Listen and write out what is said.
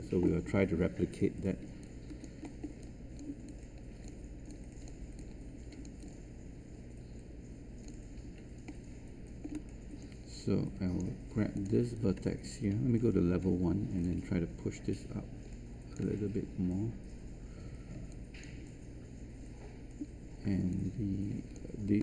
So we will try to replicate that. So I will grab this vertex here. Let me go to level 1 and then try to push this up a little bit more. And the